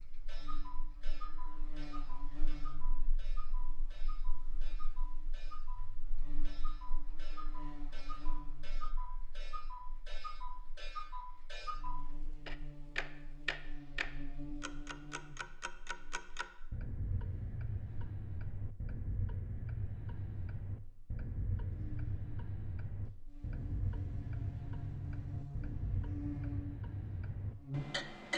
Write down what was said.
(no speech)